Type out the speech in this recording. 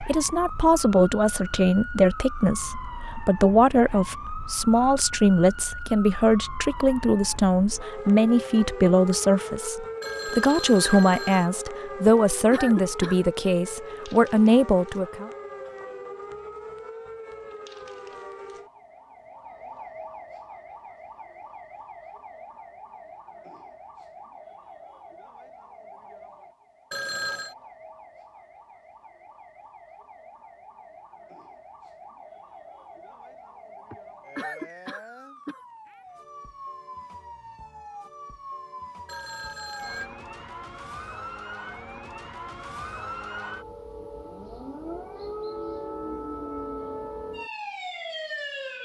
It is not possible to ascertain their thickness, but the water of small streamlets can be heard trickling through the stones many feet below the surface. The Gauchos whom I asked, though asserting this to be the case, were unable to account.